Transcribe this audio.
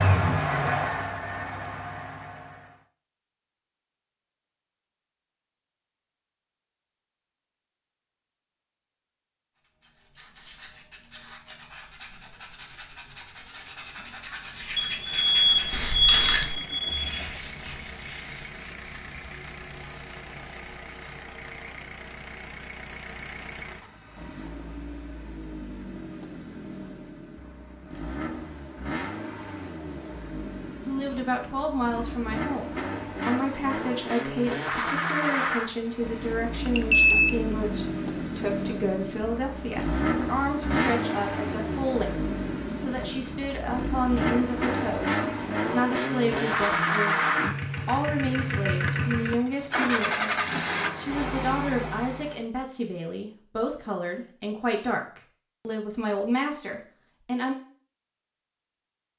Lived about 12 miles from my home. On my passage, I paid particular attention to the direction which the steamboats took to go to Philadelphia. Her arms were stretched up at their full length, so that she stood upon the ends of her toes. Not a slave was left free. All remained slaves, from the youngest to the oldest. She was the daughter of Isaac and Betsy Bailey, both colored and quite dark. I lived with my old master, and